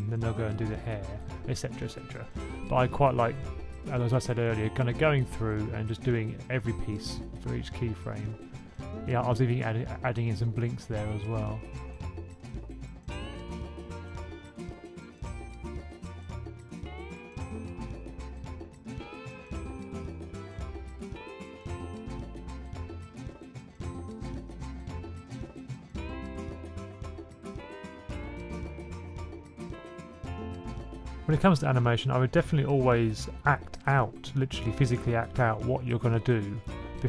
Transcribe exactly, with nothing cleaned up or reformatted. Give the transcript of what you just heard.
then they'll go and do the hair, etc, et cetera. But I quite like, as I said earlier, kind of going through and just doing every piece for each keyframe. Yeah, I was even add adding in some blinks there as well. When it comes to animation, I would definitely always act out, literally physically act out what you're going to do